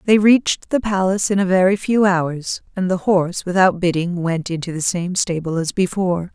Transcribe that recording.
They reached the palace in a very few hours, and the horse, without bidding, went into the same stable as before.